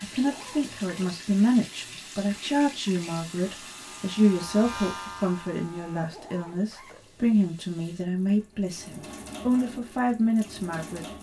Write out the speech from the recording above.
I cannot think how it must be managed, but I charge you, Margaret, as you yourself hope for comfort in your last illness, bring him to me that I may bless him. Only for 5 minutes, Margaret.